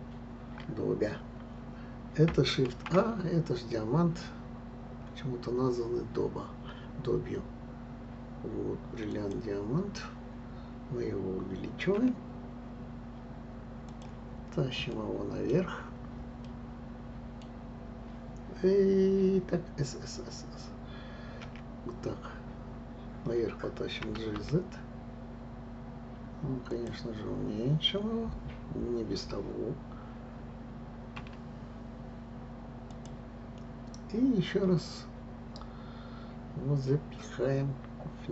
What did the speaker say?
дробя. Это Shift A, это же диамант, почему-то названы дробью. Вот бриллиант диамант. Мы его увеличиваем. Тащим его наверх. И так, вот так. Наверх потащим GZ. Ну, конечно же, уменьшим его. Не без того. И еще раз его запихаем